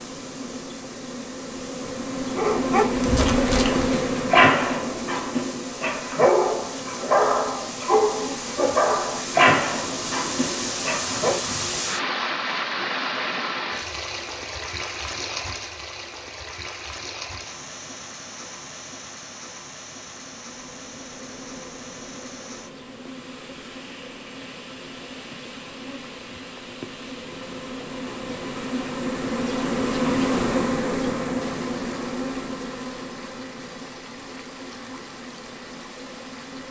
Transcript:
(no speech)